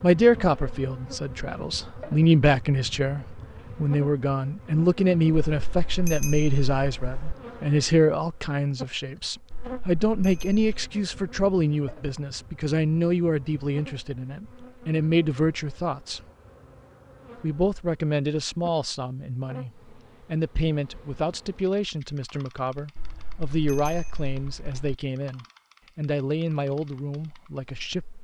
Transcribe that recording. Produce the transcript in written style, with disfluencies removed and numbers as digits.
"My dear Copperfield," said Traddles, leaning back in his chair when they were gone, and looking at me with an affection that made his eyes red, and his hair all kinds of shapes, "I don't make any excuse for troubling you with business, because I know you are deeply interested in it, and it may divert your thoughts." We both recommended a small sum in money, and the payment, without stipulation, to Mr. Micawber, of the Uriah claims as they came in, and I lay in my old room like a ship